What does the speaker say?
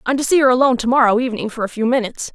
I'm to see her alone tomorrow evening for a few minutes.